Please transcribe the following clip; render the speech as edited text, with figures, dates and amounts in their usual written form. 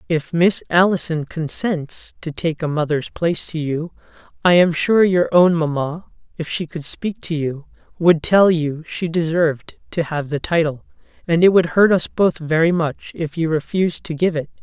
If Miss Allison consents to take a mother's place to you, I am sure your own mamma, if she could speak to you, would tell you she deserved to have the title, and it would hurt us both very much if you refused to give it.